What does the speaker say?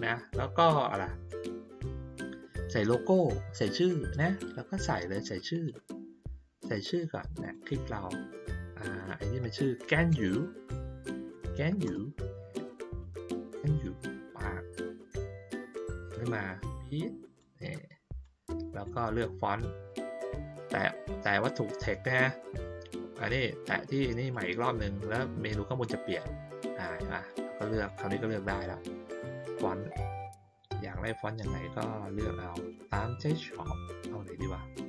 นะแล้วก็อะไรใส่โลโก้ใส่ชื่อนะแล้วก็ใส่เลยใส่ชื่อก่อนนะคลิปเราอันนี้เป็นชื่อแกนยูปากขึ้นมาพีทแล้วก็เลือกฟอนต์แต่ว่าถูกเทคนะอันนี้แตะที่นี่ใหม่อีกรอบนึงแล้วเมนูข้างบนจะเปลี่ยนก็เลือกคราวนี้ก็เลือกได้แล้วฟอนต์อยากได้ฟอนต์ยังไงก็เลือกเอาตามใจชอบเอาไหนดีวะ